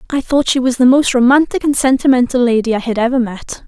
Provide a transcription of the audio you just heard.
I thought she was the most romantic and sentimental lady I had ever met.